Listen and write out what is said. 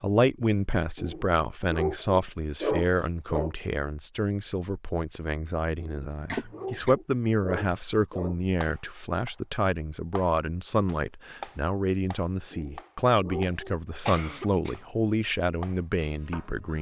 A light wind passed his brow, fanning softly his fair, uncombed hair, and stirring silver points of anxiety in his eyes. He swept the mirror a half circle in the air, to flash the tidings abroad in sunlight, now radiant on the sea. A cloud began to cover the sun slowly, wholly shadowing the bay in deeper green.